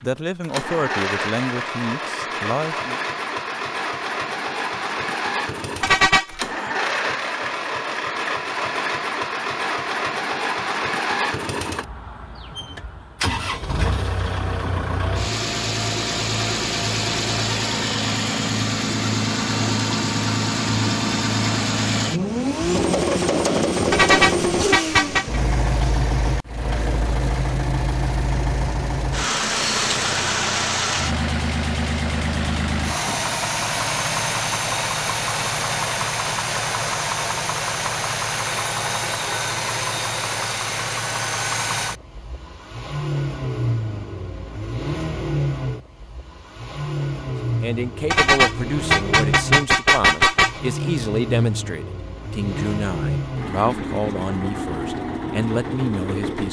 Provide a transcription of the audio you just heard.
That living authority with language needs lies. And incapable of producing what it seems to promise, is easily demonstrated. King Junai, Ralph called on me first, and let me know his peace.